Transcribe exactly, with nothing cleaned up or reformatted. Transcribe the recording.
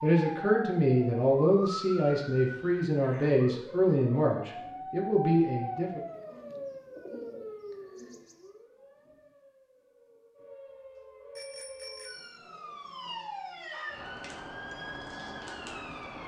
It has occurred to me that although the sea ice may freeze in our bays early in March, it will be a difficult...